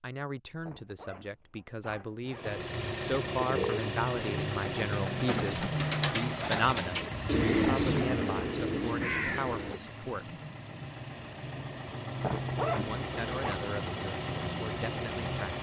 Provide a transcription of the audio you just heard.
I now return to the subject because I believe that, so far from invalidating my general thesis, these phenomena, to be properly analyzed, afford us powerful support. In one set or another of the circumstances, or definitely practiced.